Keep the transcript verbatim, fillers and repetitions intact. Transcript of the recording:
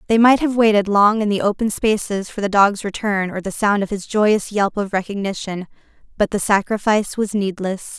They might have waited long in the open spaces for the dog's return or the sound of his joyous yelp of recognition, but the sacrifice was needless.